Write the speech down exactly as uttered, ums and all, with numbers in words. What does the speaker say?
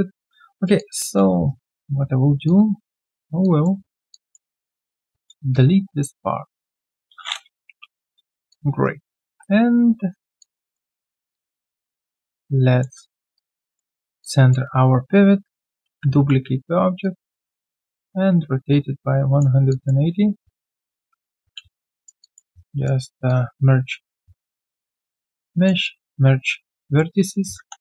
Okay, so what I will do, I will delete this part. Great. And let's center our pivot, duplicate the object, and rotate it by one hundred eighty. Just uh, merge mesh, merge vertices,